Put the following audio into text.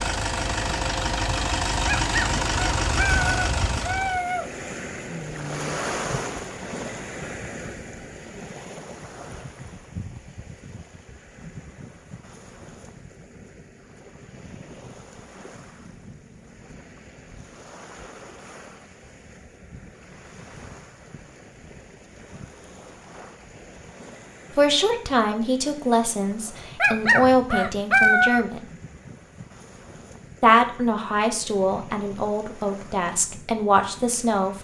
For a short time, he took lessons in oil painting from a German, sat on a high stool at an old oak desk, and watched the snow